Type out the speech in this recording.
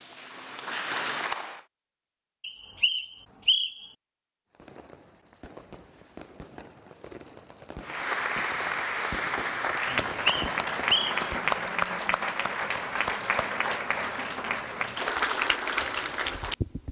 (no speech)